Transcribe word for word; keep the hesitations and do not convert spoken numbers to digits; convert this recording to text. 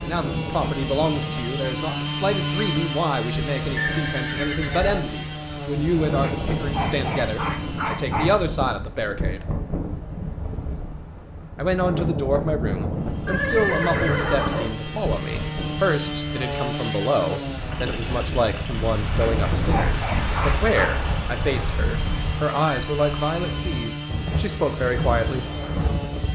Now that the property belongs to you, there is not the slightest reason why we should make any pretense of anything but enmity. When you and Arthur Pickering stand together, I take the other side of the barricade. I went on to the door of my room, and still a muffled step seemed to follow me. First, it had come from below, then it was much like someone going upstairs. But where? I faced her. Her eyes were like violet seas. She spoke very quietly.